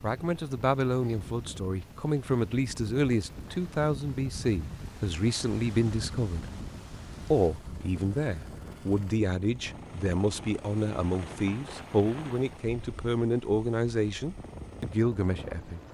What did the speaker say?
Fragment of the Babylonian flood story, coming from at least as early as 2000 BC, has recently been discovered. Or, even there, would the adage, "there must be honor among thieves," hold when it came to permanent organization? The Gilgamesh epic